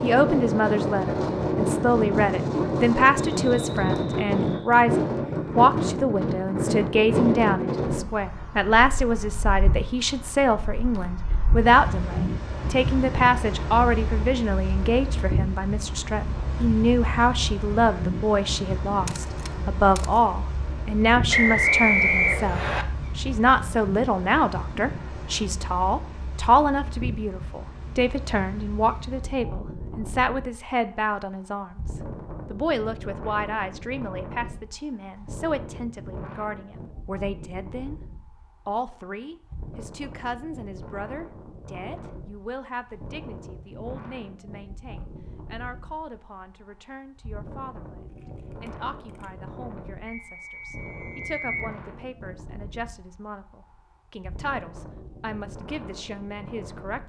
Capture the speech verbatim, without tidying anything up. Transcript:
He opened his mother's letter and slowly read it, then passed it to his friend and, rising, walked to the window and stood gazing down into the square. At last it was decided that he should sail for England without delay, taking the passage already provisionally engaged for him by Mister Stretton. He knew how she loved the boy she had lost, above all, and now she must turn to himself. "She's not so little now, Doctor. She's tall, tall enough to be beautiful." David turned and walked to the table and sat with his head bowed on his arms. The boy looked with wide eyes dreamily past the two men so attentively regarding him. Were they dead then? All three? His two cousins and his brother? Dead? You will have the dignity of the old name to maintain, and are called upon to return to your fatherland and occupy the home of your ancestors. He took up one of the papers and adjusted his monocle. "King of titles, I must give this young man his correct